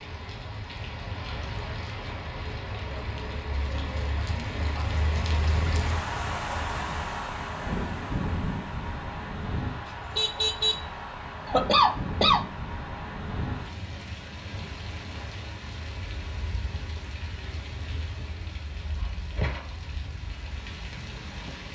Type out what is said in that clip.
(no speech)